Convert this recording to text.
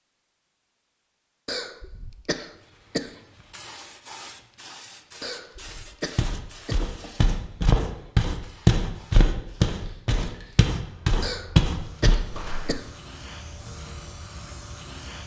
(no speech)